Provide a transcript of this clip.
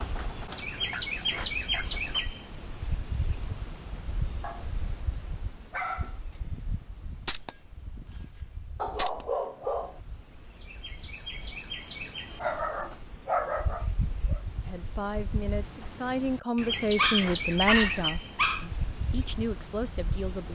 Had 5 minutes exciting conversation with the manager. Each new explosive deals a